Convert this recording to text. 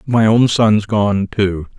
My own son's gone too.